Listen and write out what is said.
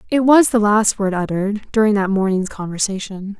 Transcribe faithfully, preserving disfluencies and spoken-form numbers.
It was the last word uttered during that morning's conversation.